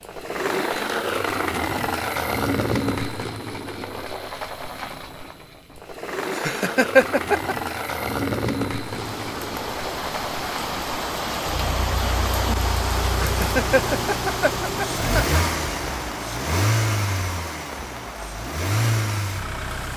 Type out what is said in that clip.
(no speech)